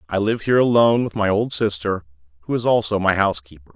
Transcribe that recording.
I live here alone with my old sister, who is also my housekeeper.